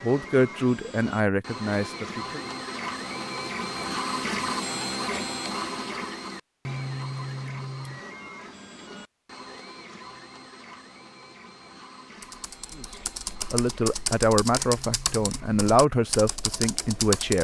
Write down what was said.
Both Gertrude and I recognized the people. A little at our matter-of-fact tone and allowed herself to sink into a chair.